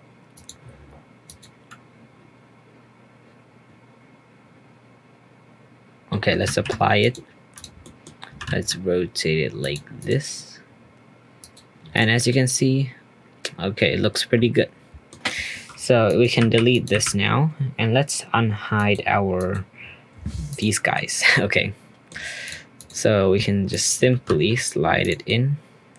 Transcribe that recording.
Okay, let's apply it. Let's rotate it like this. And as you can see, okay, it looks pretty good. So we can delete this now, and let's unhide these guys. Okay, so we can just simply slide it in